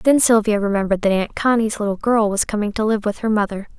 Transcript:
Then Sylvia remembered that Aunt Connie's little girl was coming to live with her mother.